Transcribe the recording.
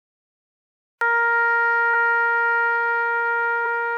(no speech)